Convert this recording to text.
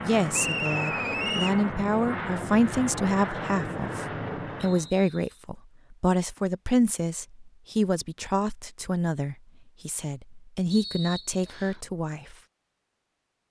Yes, said the lad. Land and power are fine things to have half of. And was very grateful. But as for the princess, he was betrothed to another, he said, and he could not take her to wife.